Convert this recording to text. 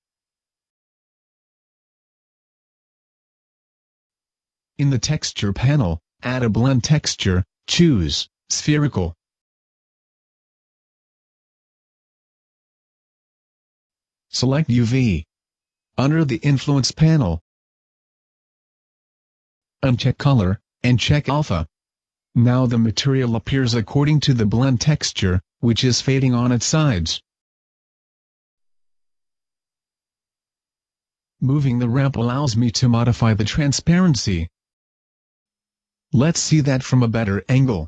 In the Texture panel, add a blend texture, choose Spherical. Select UV. Under the Influence panel, uncheck Color, and check Alpha. Now the material appears according to the blend texture, which is fading on its sides. Moving the ramp allows me to modify the transparency. Let's see that from a better angle.